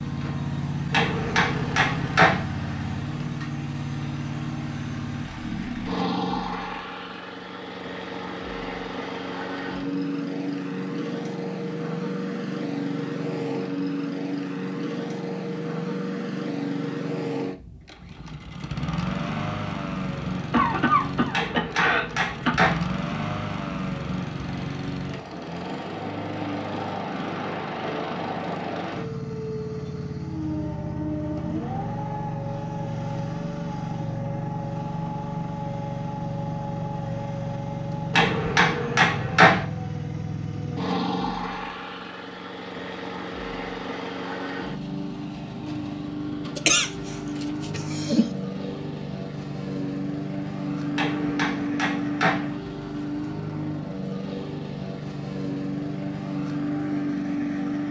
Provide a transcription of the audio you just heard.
(no speech)